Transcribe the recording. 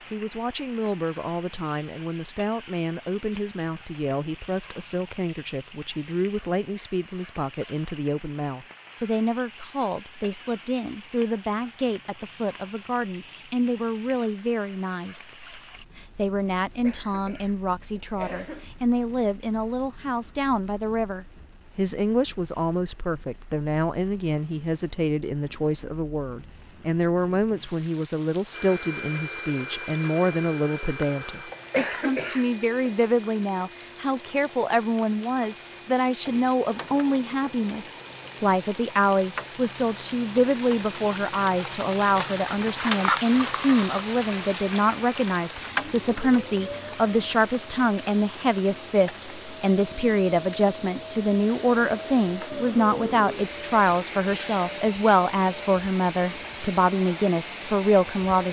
He was watching Milburgh all the time, and when the stout man opened his mouth to yell, he thrust a silk handkerchief, which he drew with lightning speed from his pocket, into the open mouth. But they never called. They slipped in through the back gate at the foot of the garden, and they were really very nice. They were Nat and Tom and Roxy Trotter, and they lived in a little house down by the river. His English was almost perfect, though now and again he hesitated in the choice of a word, and there were moments when he was a little stilted in his speech, and more than a little pedantic. It comes to me very vividly now how careful everyone was that I should know of only happiness. Life at the alley was still too vividly before her eyes to allow her to understand any scheme of living that did not recognize the supremacy of the sharpest tongue and the heaviest fist, and this period of adjustment to the new order of things was not without its trials for herself as well as for her mother. To Bobby McGinnis, for Real Camaraderie.